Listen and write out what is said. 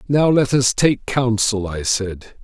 "Now let us take counsel," I said.